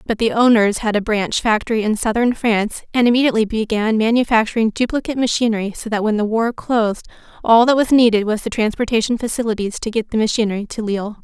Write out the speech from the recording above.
but the owners had a branch factory in southern France and immediately began manufacturing duplicate machinery so that when the war closed, all that was needed was the transportation facilities to get the machinery to Lille.